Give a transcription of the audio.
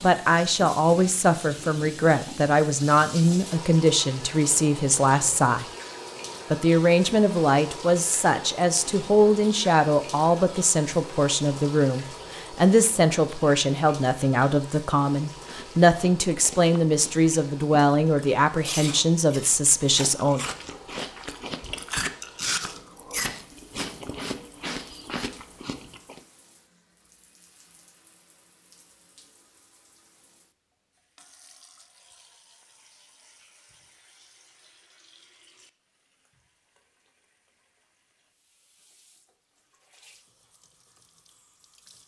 but I shall always suffer from regret that I was not in a condition to receive his last sigh. But the arrangement of light was such as to hold in shadow all but the central portion of the room, and this central portion held nothing out of the common, nothing to explain the mysteries of the dwelling or the apprehensions of its suspicious owner.